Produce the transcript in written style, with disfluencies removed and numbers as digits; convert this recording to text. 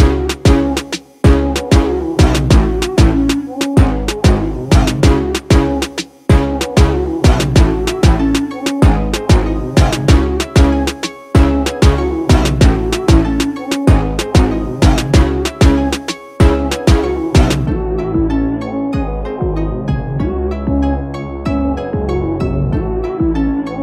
(no speech)